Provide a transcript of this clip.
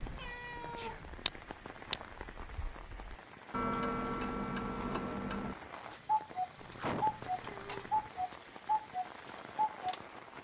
(no speech)